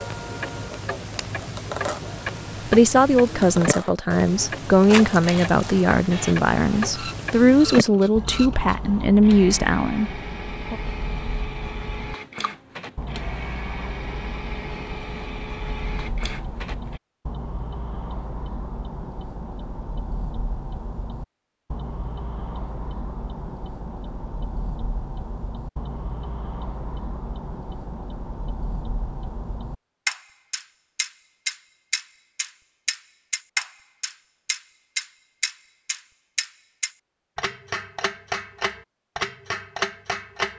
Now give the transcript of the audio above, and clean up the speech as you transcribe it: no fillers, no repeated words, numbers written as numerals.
But he saw the old cousin several times, going and coming about the yard and its environs. The ruse was a little too patent and amused Alan.